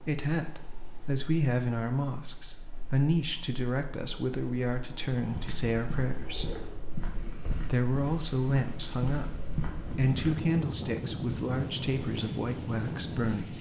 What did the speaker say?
It had, as we have in our mosques, a niche to direct us whither we are to turn to say our prayers. There were also lamps hung up, and 2 candlesticks with large tapers of white wax burning.